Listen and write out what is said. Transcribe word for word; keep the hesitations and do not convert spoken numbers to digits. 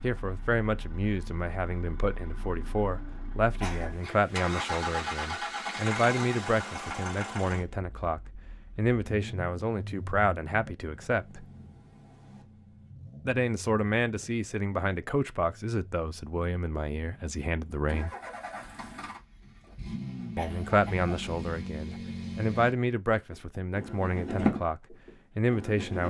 Fearful, very much amused at my having been put into forty-four, laughed again and clapped me on the shoulder again, and invited me to breakfast with him next morning at ten o'clock, an invitation I was only too proud and happy to accept. "That ain't the sort of man to see sitting behind a coach box, is it though?" said William in my ear as he handed the rein, and clapped me on the shoulder again, and invited me to breakfast with him next morning at ten o'clock, an invitation I